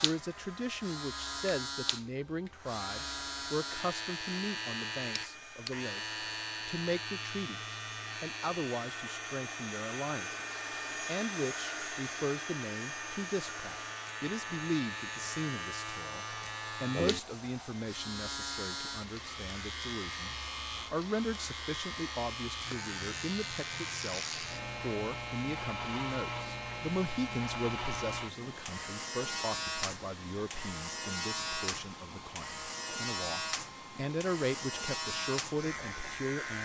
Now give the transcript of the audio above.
There is a tradition which says that the neighboring tribes were accustomed to meet on the banks of the lake to make their treaties, and otherwise to strengthen their alliances, and which refers the name to this practice. It is believed that the scene of this tale, and most of the information necessary to understand its origin, are rendered sufficiently obvious to the reader in the text itself or in the accompanying notes. The Mohicans were the possessors of the country first occupied by the Europeans in this portion of the continent, Kanawha, and at a rate which kept the sure-footed and peculiar